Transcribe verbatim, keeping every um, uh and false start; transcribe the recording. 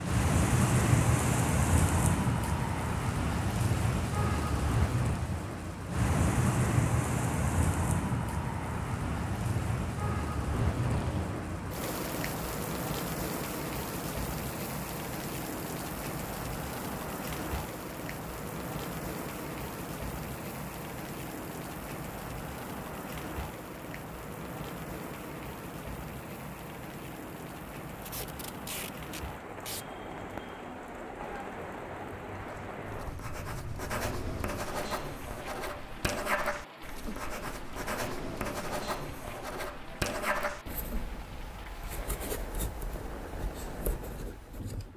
(no speech)